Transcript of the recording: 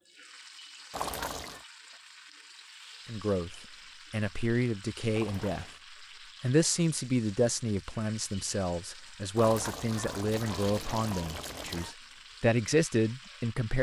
and growth, and a period of decay and death. And this seems to be the destiny of planets themselves, as well as the things that live and grow upon them, creatures that existed in comparison